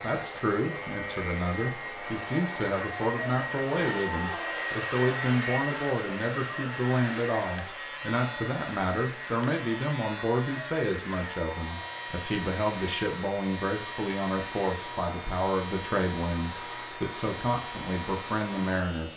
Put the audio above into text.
"That's true," answered another. "He seems to have a sort of natural way with him, as though he'd been born aboard and never seed the land at all. And as to that matter, there may be them on board who say as much of him." As he beheld the ship bowling gracefully on her course by the power of the trade winds that so constantly befriend the mariners